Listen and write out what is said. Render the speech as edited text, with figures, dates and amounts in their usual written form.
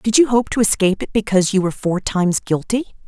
Did you hope to escape it because you were 4 times guilty?